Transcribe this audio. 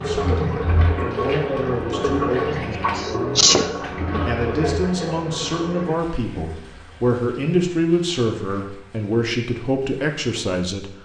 At a distance among certain of our people, where her industry would serve her, and where she could hope to exercise it